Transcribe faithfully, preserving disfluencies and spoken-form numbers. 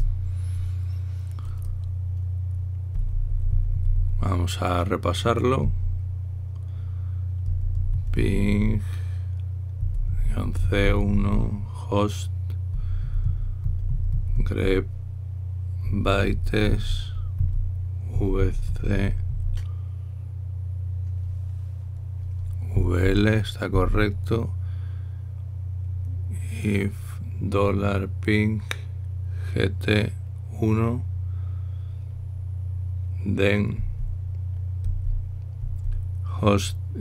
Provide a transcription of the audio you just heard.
Vamos a repasarlo. Ping C uno host grep bytes vc vl está correcto. If dollar ping gt uno then host